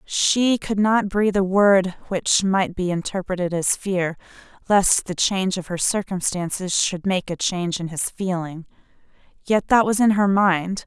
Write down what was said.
She could not breathe a word which might be interpreted as fear, lest the change of her circumstances should make a change in his feeling. Yet that was in her mind.